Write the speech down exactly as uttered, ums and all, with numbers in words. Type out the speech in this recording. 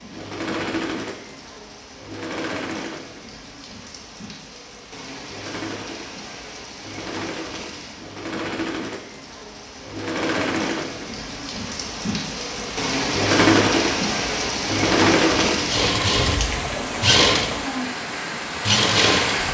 (no speech)